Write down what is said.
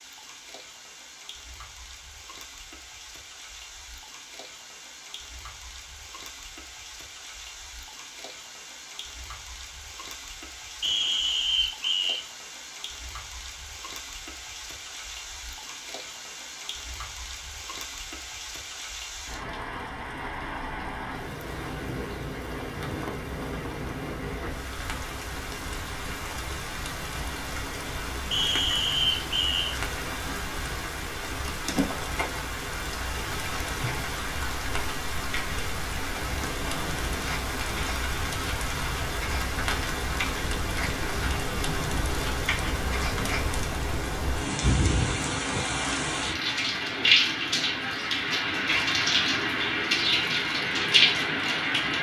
(no speech)